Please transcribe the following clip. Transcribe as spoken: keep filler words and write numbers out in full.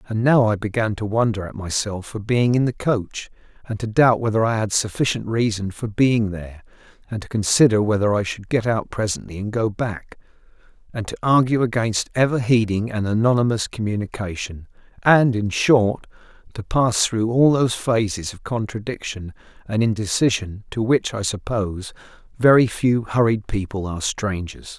and now I began to wonder at myself for being in the coach, and to doubt whether I had sufficient reason for being there, and to consider whether I should get out presently and go back, and to argue against ever heeding an anonymous communication, and, in short, to pass through all those phases of contradiction and indecision to which, I suppose, very few hurried people are strangers.